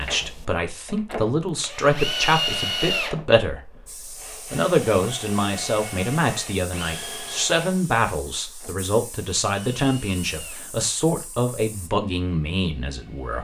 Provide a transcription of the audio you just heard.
matched, but I think the little striped chap is a bit the better. Another ghost and myself made a match the other night. 7 battles, the result to decide the championship. A sort of a bugging main, as it were.